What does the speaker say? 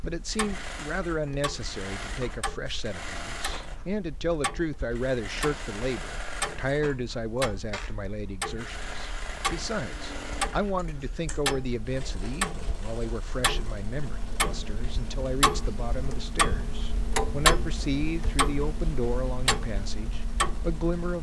but it seemed rather unnecessary to take a fresh set of boots, and to tell the truth, I rather shirked the labor, tired as I was after my late exertions. Besides, I wanted to think over the events of the evening while they were fresh in my memory clusters until I reached the bottom of the stairs, when I perceived through the open door along the passage a glimmer of